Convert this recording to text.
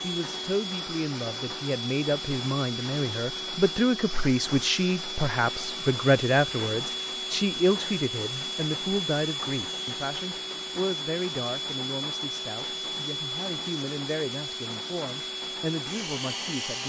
He was so deeply in love that he had made up his mind to marry her, but through a caprice which she, perhaps, regretted afterwards, she ill-treated him, and the fool died of grief. His passion was very dark and enormously stout, yet he had a human and very masculine form, and the beautiful Marquise had